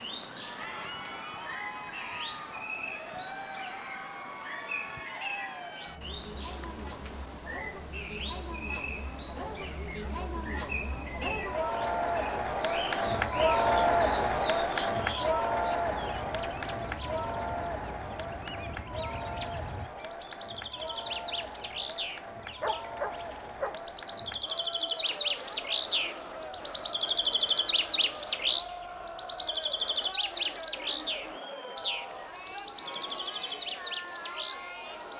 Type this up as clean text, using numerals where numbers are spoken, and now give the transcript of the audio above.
(no speech)